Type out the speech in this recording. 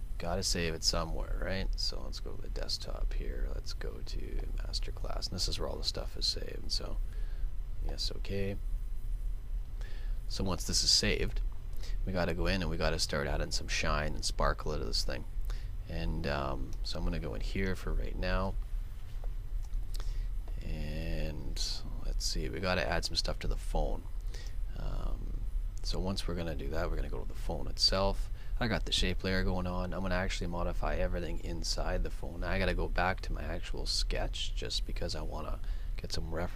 gotta save it somewhere, right? So let's go to the desktop here. Let's go to masterclass, and this is where all the stuff is saved. So yes, okay. So once this is saved, we gotta go in and we gotta start adding some shine and sparkle into this thing. And so I'm gonna go in here for right now, and let's see, we gotta add some stuff to the phone. So once we're gonna do that, we're gonna go to the phone itself. I got the shape layer going on. I'm gonna actually modify everything inside the phone. Now I gotta go back to my actual sketch just because I wanna get some